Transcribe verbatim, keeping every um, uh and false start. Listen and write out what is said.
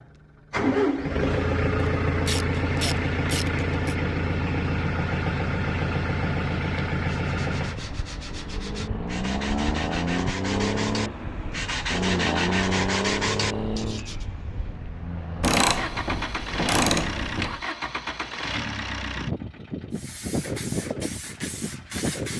(no speech)